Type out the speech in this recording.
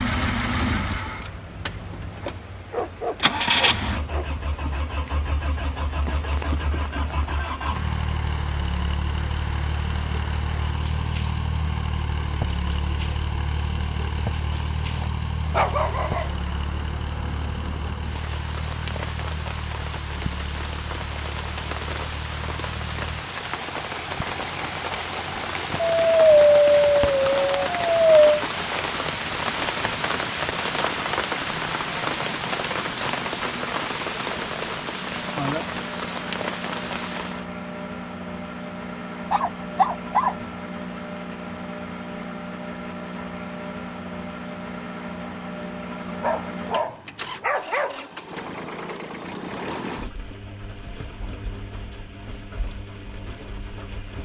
(no speech)